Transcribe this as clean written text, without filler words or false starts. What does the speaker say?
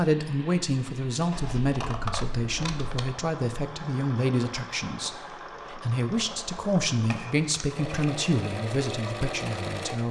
and waiting for the result of the medical consultation before he tried the effect of the young lady's attractions, and he wished to caution me against speaking prematurely or visiting the picture gallery to